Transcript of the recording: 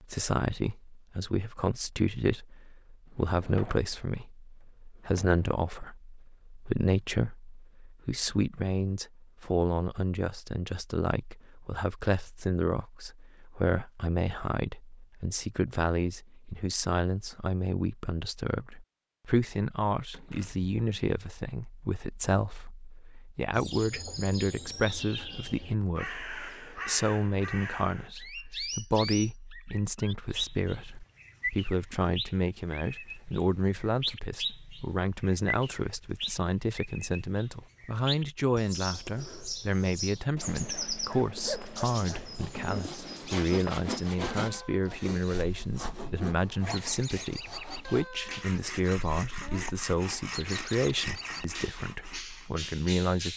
Society, as we have constituted it, will have no place for me, has none to offer, but nature, whose sweet rains fall on unjust and just alike, will have clefts in the rocks where I may hide, and secret valleys in whose silence I may weep undisturbed. Truth in art is the unity of a thing with itself, the outward rendered expressive of the inward, the soul made incarnate, the body instinct with spirit. People have tried to make him out an ordinary philanthropist, or ranked him as an altruist with the scientific and sentimental. Behind joy and laughter, there may be a temperament, coarse, hard, and callous. He realized in the entire sphere of human relations that imaginative sympathy, which, in the sphere of art, is the sole secret of creation, is different. One can realize it